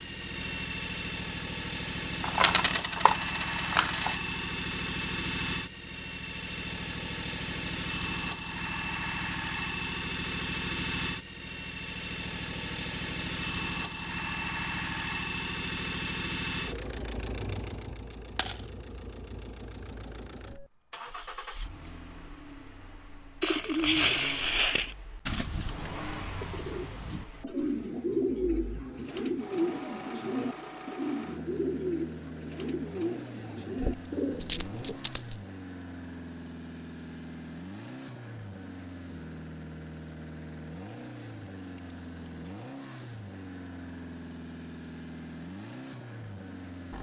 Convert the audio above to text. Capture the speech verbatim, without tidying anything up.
(no speech)